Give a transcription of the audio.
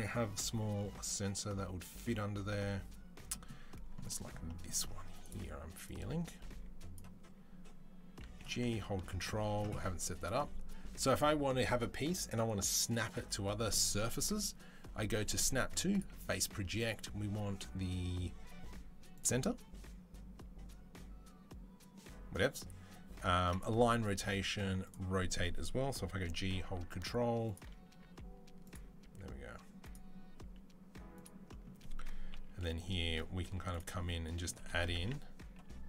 I have a small sensor that would fit under there. It's like this one here, I'm feeling. G, hold control, I haven't set that up. So if I want to have a piece and I want to snap it to other surfaces, I go to snap to, face project, we want the center. Whatevs. Align rotation, rotate as well. So if I go G, hold control, there we go. And then here we can kind of come in and just add in